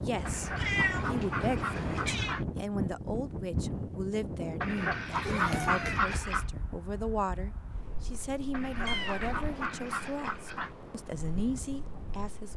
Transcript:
Yes, he would beg for it, and when the old witch who lived there knew that he had helped her sister over the water, she said he might have whatever he chose to ask, just as easy as his